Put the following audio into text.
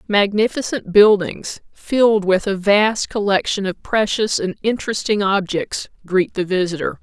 Magnificent buildings, filled with a vast collection of precious and interesting objects, greet the visitor.